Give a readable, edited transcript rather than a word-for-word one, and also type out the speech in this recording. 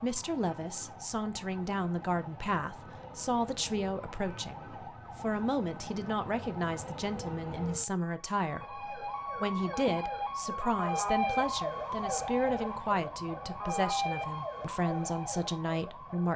Mr. Levis, sauntering down the garden path, saw the trio approaching. For a moment he did not recognize the gentleman in his summer attire. When he did, surprise, then pleasure, then a spirit of inquietude took possession of him. "Friends on such a night," remarked